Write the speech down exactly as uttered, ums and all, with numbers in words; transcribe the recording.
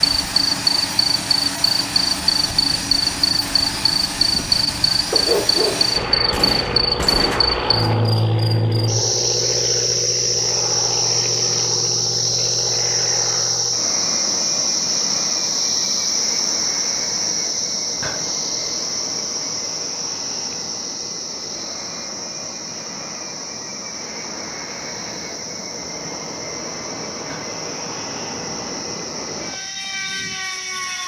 (no speech)